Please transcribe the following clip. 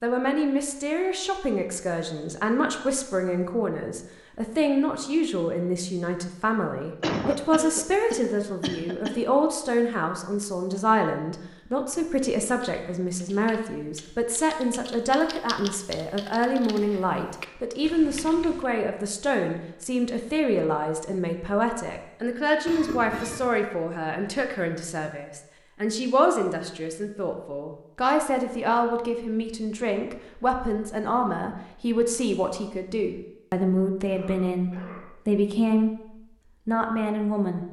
There were many mysterious shopping excursions and much whispering in corners, a thing not usual in this united family. It was a spirited little view of the old stone house on Saunders Island, not so pretty a subject as Mrs. Merrithew's, but set in such a delicate atmosphere of early morning light that even the sombre grey of the stone seemed etherealised and made poetic. And the clergyman's wife was sorry for her and took her into service. And she was industrious and thoughtful. Guy said if the Earl would give him meat and drink, weapons and armour, he would see what he could do. By the mood they had been in, they became not man and woman,